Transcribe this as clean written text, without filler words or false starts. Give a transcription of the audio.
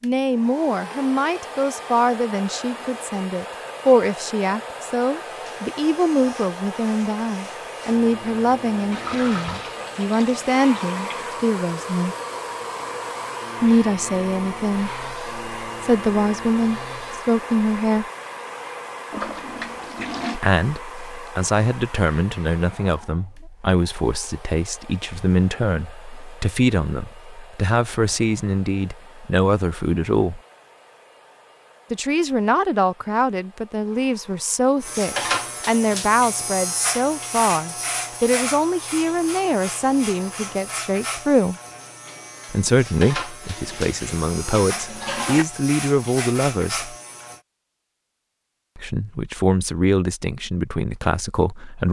Nay more, her might goes farther than she could send it. For if she act so, the evil mood will wither and die, and leave her loving and clean. You understand me, dear Rosamond? Need I say anything? Said the wise woman, stroking her hair. And, as I had determined to know nothing of them, I was forced to taste each of them in turn, to feed on them, to have for a season indeed no other food at all. The trees were not at all crowded, but their leaves were so thick, and their boughs spread so far, that it was only here and there a sunbeam could get straight through. And certainly, if his place is among the poets, he is the leader of all the lovers, which forms the real distinction between the classical and